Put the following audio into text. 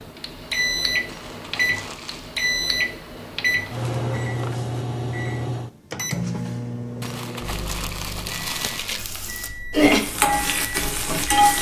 (no speech)